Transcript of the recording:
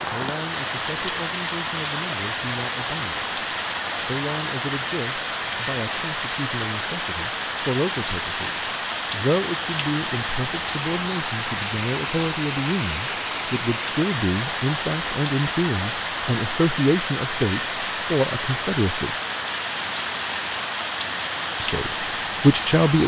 Elon is a separate organization of the members do not abide. So long as it exists by a constitutional necessity for local purposes, though it should be in perfect subordination to the general authority of the Union, it would still be, in fact and in theory, an association of states or a confederacy, which shall be